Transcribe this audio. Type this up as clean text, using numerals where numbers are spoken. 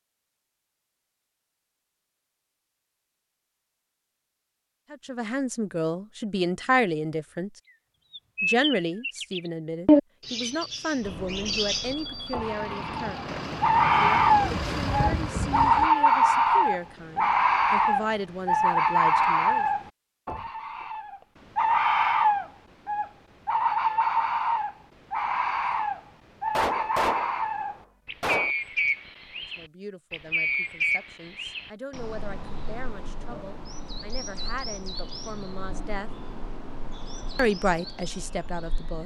The touch of a handsome girl should be entirely indifferent. Generally, Stephen admitted, he was not fond of women who had any peculiarity of character. The peculiarity seemed really of a superior kind, and provided one is not obliged to marry. More beautiful than my preconceptions. I don't know whether I could bear much trouble. I never had any but poor Mamma's death. Very bright as she stepped out of the boat.